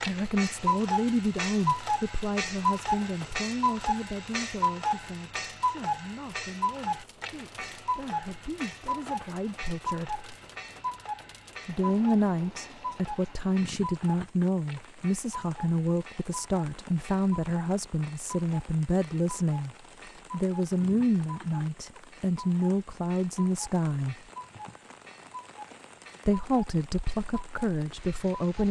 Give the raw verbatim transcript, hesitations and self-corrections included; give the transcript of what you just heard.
I reckon it's the old lady be down, replied her husband, and throwing open the bedroom door, he said, "Sure enough, in Lord's street, there her be, that is a bride pilchard." During the night, at what time she did not know, Missus Hockin awoke with a start and found that her husband was sitting up in bed listening. There was a moon that night, and no clouds in the sky. They halted to pluck up courage before opening